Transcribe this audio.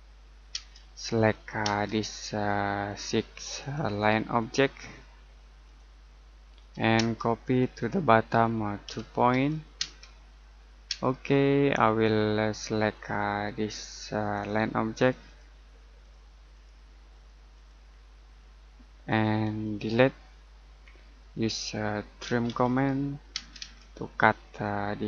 select this 6 line object and copy to the bottom 2 point. Okay, I will select this line object and delete. Use trim command to cut